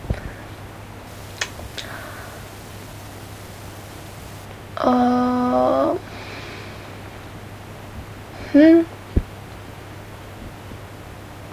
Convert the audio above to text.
(no speech)